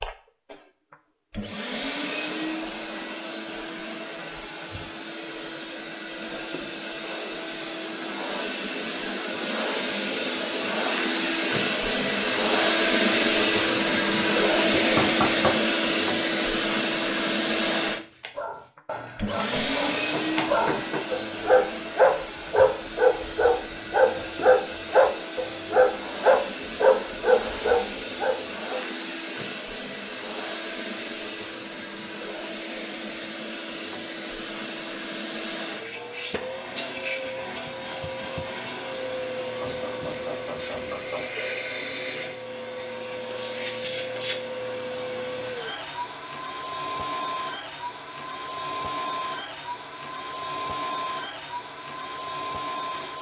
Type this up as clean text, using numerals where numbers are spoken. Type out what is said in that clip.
(no speech)